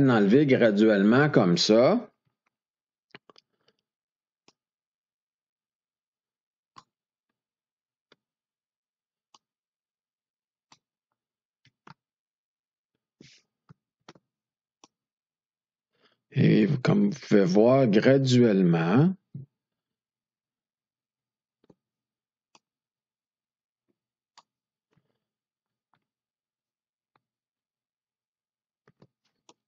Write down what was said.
Enlever graduellement comme ça. Et comme vous pouvez voir, graduellement,